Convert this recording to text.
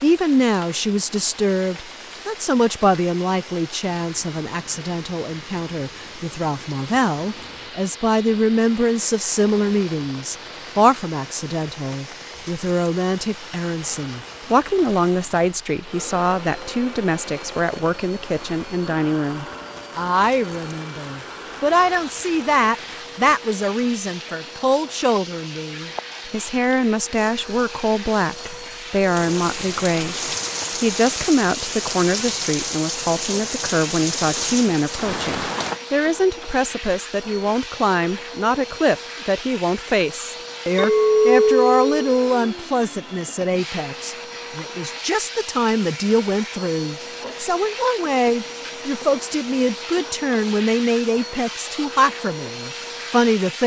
Even now she was disturbed, not so much by the unlikely chance of an accidental encounter with Ralph Marvell, as by the remembrance of similar meetings, far from accidental, with the romantic Aronson. Walking along the side street, he saw that 2 domestics were at work in the kitchen and dining room. I remember. But I don't see that. That was a reason for cold shouldering me. His hair and mustache were coal black. They are a motley gray. He had just come out to the corner of the street and was halting at the curb when he saw 2 men approaching. There isn't a precipice that he won't climb, not a cliff that he won't face. After our little unpleasantness at Apex, it was just the time the deal went through. So in one way, your folks did me a good turn when they made Apex too hot for me. Funny to think